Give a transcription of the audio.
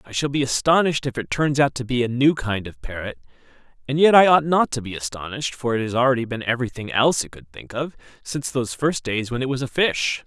I shall be astonished if it turns out to be a new kind of parrot, and yet I ought not to be astonished, for it has already been everything else it could think of since those first days when it was a fish.